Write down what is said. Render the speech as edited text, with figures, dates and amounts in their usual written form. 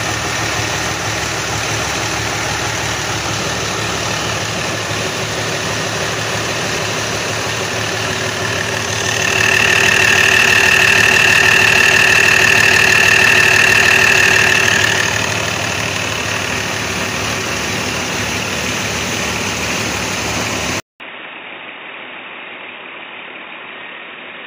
(no speech)